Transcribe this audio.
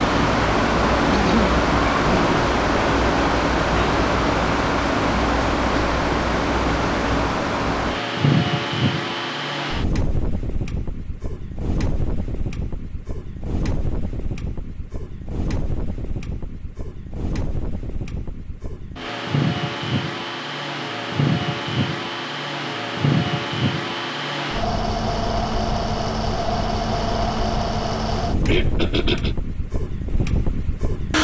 (no speech)